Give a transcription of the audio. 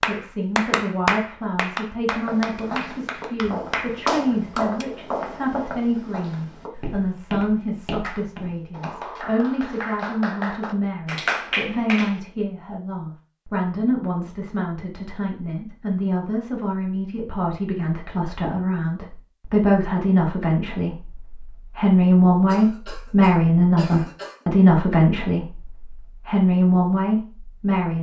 It seems that the wild flowers have taken on their brightest hue, the trees their richest Sabbath-day green, and the sun his softest radiance, only to gladden the heart of Mary, that they might hear her laugh. Brandon at once dismounted to tighten it, and the others of our immediate party began to cluster around. They both had enough eventually. Henry in one way, Mary in another. Had enough eventually. Henry in one way, Mary